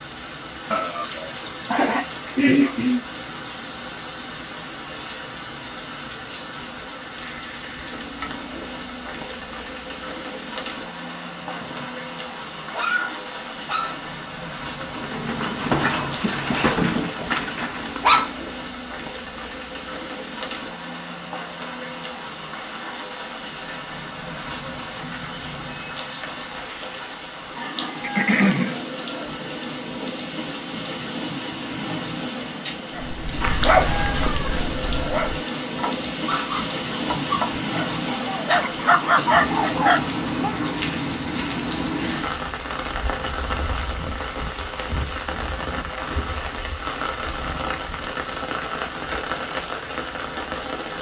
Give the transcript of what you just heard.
(no speech)